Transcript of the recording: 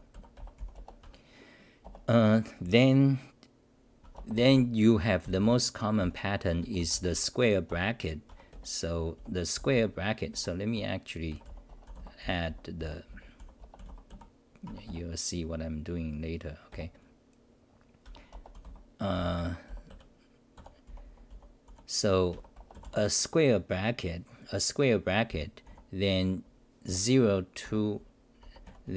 Then you have the most common pattern is the square bracket. So the square bracket, so let me actually add the, you'll see what I'm doing later, okay? So a square bracket, then 0 to